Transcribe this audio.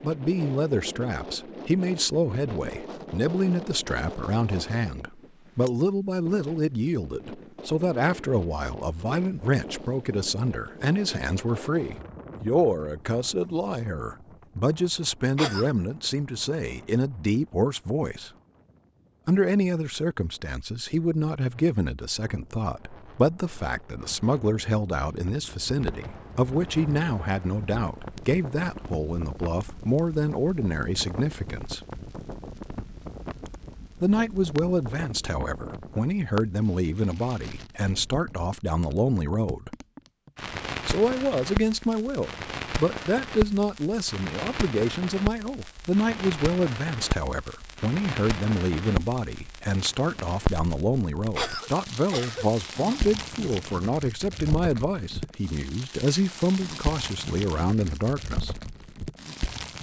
but being leather straps, he made slow headway, nibbling at the strap around his hand. But little by little it yielded, so that after a while a violent wrench broke it asunder, and his hands were free. "You're a cussed liar," Budge's suspended remnant seemed to say in a deep, hoarse voice. Under any other circumstances he would not have given it a second thought, but the fact that the smugglers held out in this vicinity, of which he now had no doubt, gave that hole in the bluff more than ordinary significance. The night was well advanced, however, when he heard them leave in a body and start off down the lonely road. "So I was against my will, but that does not lessen the obligations of my oath." The night was well advanced, however, when he heard them leave in a body and start off down the lonely road. "Dot feller was one big fool for not accepting my advice," he mused as he fumbled cautiously around in the darkness.